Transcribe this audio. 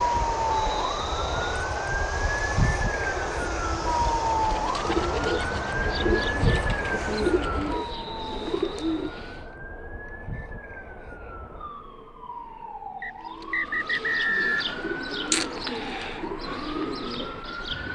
(no speech)